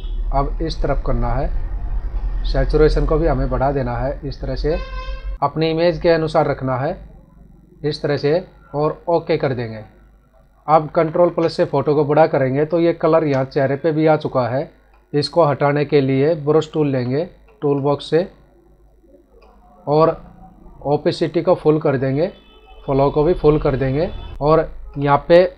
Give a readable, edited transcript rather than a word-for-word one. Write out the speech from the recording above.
अब इस तरफ करना है, सैचुरेशन को भी हमें बढ़ा देना है। इस तरह से अपनी इमेज के अनुसार रखना है इस तरह से, और ओके कर देंगे। अब कंट्रोल+ से फ़ोटो को बड़ा करेंगे तो ये कलर यहाँ चेहरे पे भी आ चुका है। इसको हटाने के लिए ब्रश टूल लेंगे टूल बॉक्स से और ओपेसिटी को फुल कर देंगे, फ्लो को भी फुल कर देंगे। और यहाँ पे